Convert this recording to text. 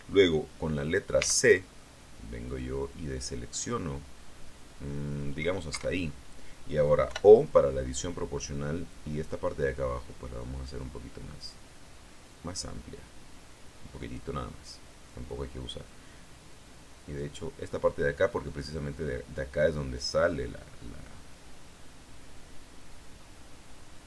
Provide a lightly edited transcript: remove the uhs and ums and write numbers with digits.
Luego, con la letra C, vengo yo y deselecciono, digamos hasta ahí. Y ahora O para la edición proporcional, y esta parte de acá abajo pues la vamos a hacer un poquito más amplia. Un poquitito nada más, tampoco hay que usar. Y de hecho esta parte de acá, porque precisamente de acá es donde sale